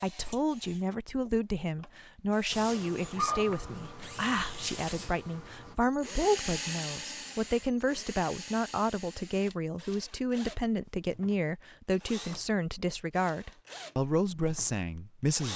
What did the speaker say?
I told you never to allude to him, nor shall you if you stay with me. Ah," she added, brightening, "Farmer Boldwood knows." What they conversed about was not audible to Gabriel, who was too independent to get near, though too concerned to disregard. While Rosebreast sang, Mrs.